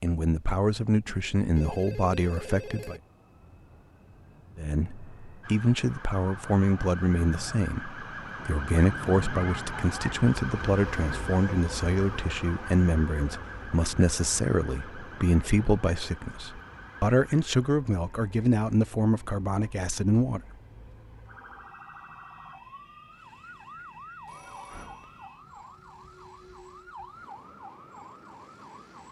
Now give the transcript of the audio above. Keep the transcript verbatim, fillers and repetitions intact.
And when the powers of nutrition in the whole body are affected by, then, even should the power of forming blood remain the same, the organic force by which the constituents of the blood are transformed into cellular tissue and membranes must necessarily be enfeebled by sickness. Water and sugar of milk are given out in the form of carbonic acid and water.